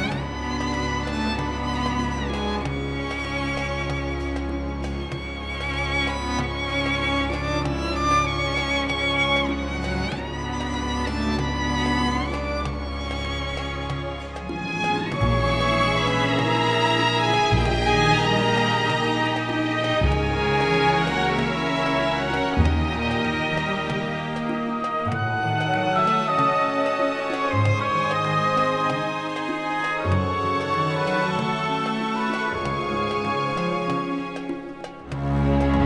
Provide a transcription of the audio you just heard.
(no speech)